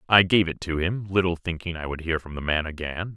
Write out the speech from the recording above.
I gave it to him, little thinking I would hear from the man again.